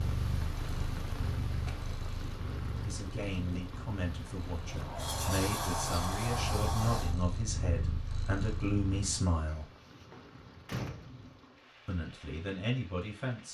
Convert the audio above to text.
is again the comment of the watcher, made with some reassured nodding of his head and a gloomy smile. Permanently than anybody fancies.